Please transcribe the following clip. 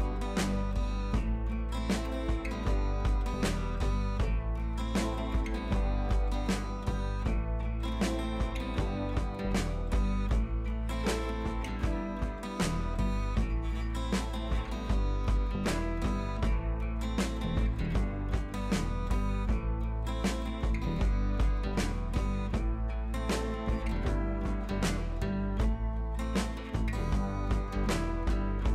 (no speech)